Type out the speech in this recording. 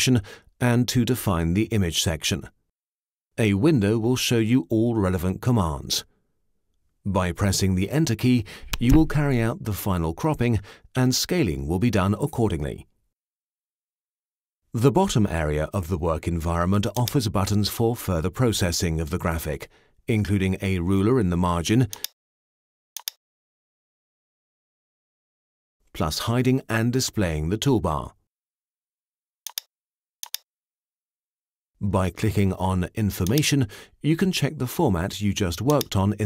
and to define the image section. A window will show you all relevant commands. By pressing the Enter key, you will carry out the final cropping and scaling will be done accordingly. The bottom area of the work environment offers buttons for further processing of the graphic, including a ruler in the margin, plus hiding and displaying the toolbar. By clicking on Information, you can check the format you just worked on in